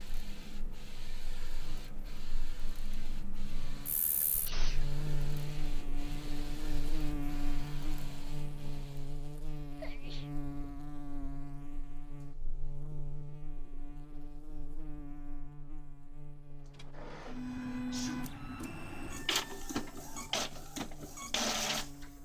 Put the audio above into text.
(no speech)